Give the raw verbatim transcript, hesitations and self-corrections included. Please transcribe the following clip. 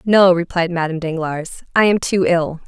"No," replied Madame Danglars, "I am too ill."